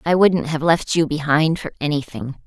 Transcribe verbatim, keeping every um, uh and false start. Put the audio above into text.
I wouldn't have left you behind for anything.